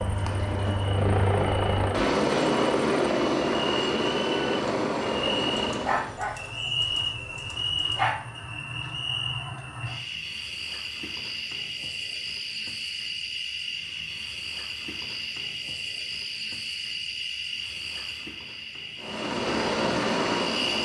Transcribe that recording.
(no speech)